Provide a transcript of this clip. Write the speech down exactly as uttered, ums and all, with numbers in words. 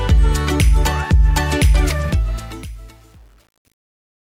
(no speech)